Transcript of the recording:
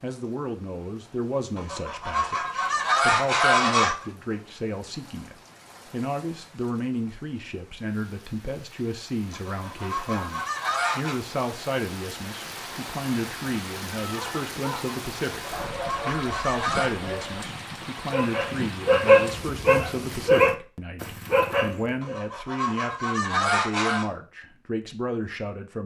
As the world knows, there was no such passage. But how far north did Drake sail seeking it? In August, the remaining 3 ships entered the tempestuous seas around Cape Horn. Near the south side of the isthmus, he climbed a tree and had his first glimpse of the Pacific. Near the south side of the isthmus, he climbed a tree and had his first glimpse of the Pacific night. And when, at 3 in the afternoon of a day in March, Drake's brother shouted from